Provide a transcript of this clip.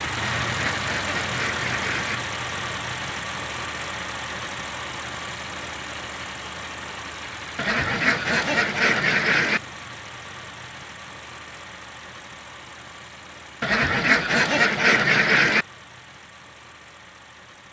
(no speech)